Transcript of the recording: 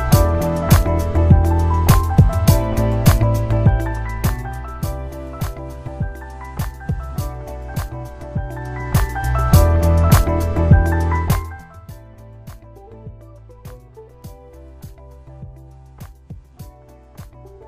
(no speech)